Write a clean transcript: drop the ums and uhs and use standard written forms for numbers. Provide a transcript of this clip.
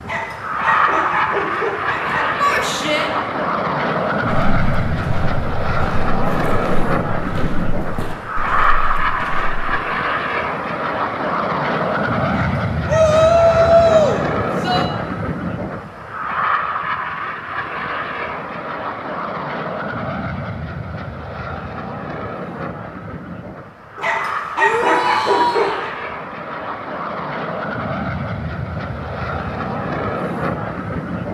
Oh, shit!